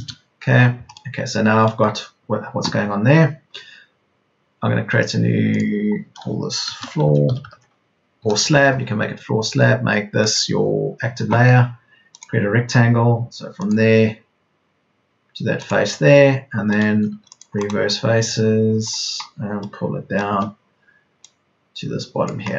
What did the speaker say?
Okay, so now I've got what's going on there. I'm going to create a new, call this floor or slab. You can make it floor slab, make this your active layer, create a rectangle. So from there to that face there, and then reverse faces and pull it down to this bottom here.